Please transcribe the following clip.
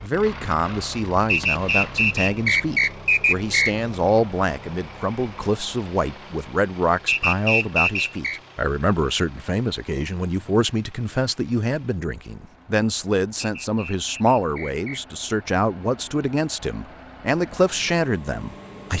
Very calm, the sea lies now about Tintaggon's feet, where he stands all black amid crumbled cliffs of white, with red rocks piled about his feet. I remember a certain famous occasion when you forced me to confess that you had been drinking. Then Slid sent some of his smaller waves to search out what stood against him, and the cliffs shattered them. I